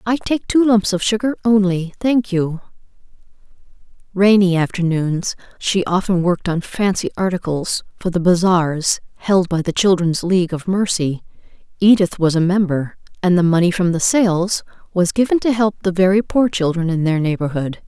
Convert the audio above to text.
I take 2 lumps of sugar only, thank you. Rainy afternoons, she often worked on fancy articles for the bazaars held by the Children's League of Mercy. Edith was a member, and the money from the sales was given to help the very poor children in their neighborhood.